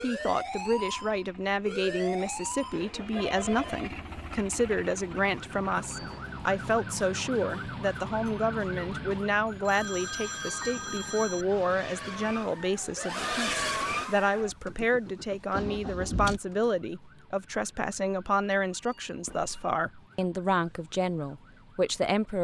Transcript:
He thought the British right of navigating the Mississippi to be as nothing, considered as a grant from us. I felt so sure that the home government would now gladly take the state before the war as the general basis of the peace, that I was prepared to take on me the responsibility of trespassing upon their instructions thus far. In the rank of general, which the Emperor